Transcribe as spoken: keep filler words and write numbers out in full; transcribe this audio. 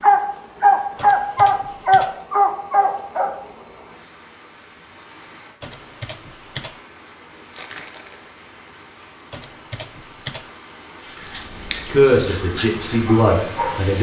Curse of the gypsy blood.